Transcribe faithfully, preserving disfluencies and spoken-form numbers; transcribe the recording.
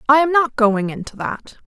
I am not going into that.